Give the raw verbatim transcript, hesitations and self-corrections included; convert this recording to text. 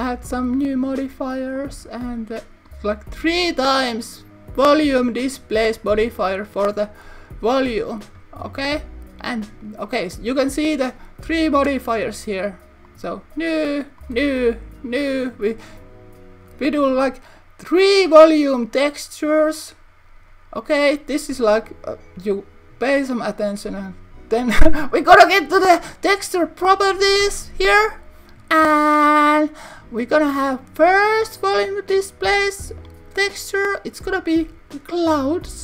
add some new modifiers and uh, like three times volume displays modifier for the volume. Okay, and okay, so you can see the three modifiers here. So new, new, new. We we do like three volume textures. Okay, this is like uh, you pay some attention, and then we gotta get to the texture properties here, and we're gonna have first volume displays texture. It's gonna be clouds.